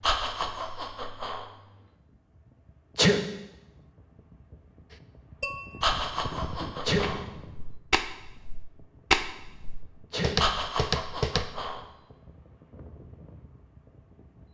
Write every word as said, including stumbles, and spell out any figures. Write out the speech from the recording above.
(no speech)